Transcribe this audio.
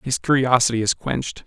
his curiosity is quenched.